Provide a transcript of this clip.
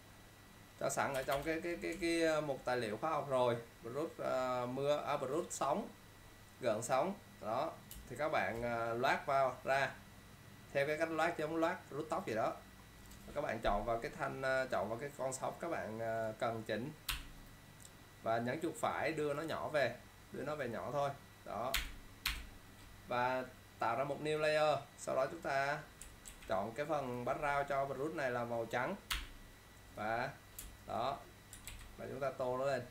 cho sẵn ở trong cái mục tài liệu khóa học rồi. Brute sóng, gợn sóng đó, thì các bạn loát vào ra theo cái cách loát giống loát rút tóc gì đó. Các bạn chọn vào cái thanh, chọn vào cái con sóng các bạn cần chỉnh và nhấn chuột phải đưa nó nhỏ về, đưa nó về nhỏ thôi đó, và tạo ra một new layer. Sau đó chúng ta chọn cái phần background cho Brute này là màu trắng và đó, và chúng ta tô nó lên